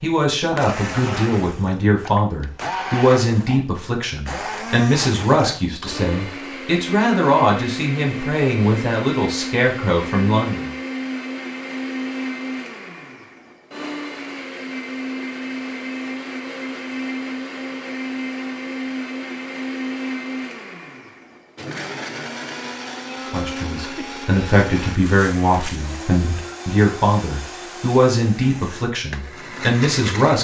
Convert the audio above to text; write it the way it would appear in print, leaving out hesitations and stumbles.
He was shut up a good deal with my dear father, who was in deep affliction; and Mrs. Rusk used to say, 'It's rather odd to see him praying with that little scarecrow from London.' Questions, and affected to be very lofty, and dear father, who was in deep affliction; and Mrs. Rusk